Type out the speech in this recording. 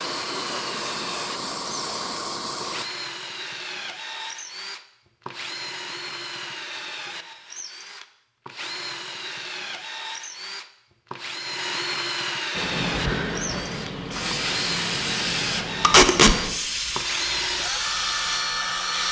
(no speech)